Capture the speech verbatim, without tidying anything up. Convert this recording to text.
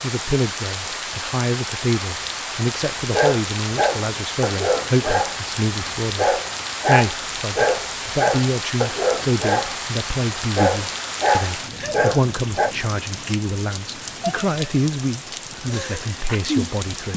was a pillared grove to hire the cathedral, and except for the hollies among which the lads were struggling, hopeless and smoothly swaddled. "Nay," cried Dick, "if that be your tune, so be it, and a plague be with you. Then, if one cometh charging to you with a lance, and crieth he is weak, you must let him pierce your body through.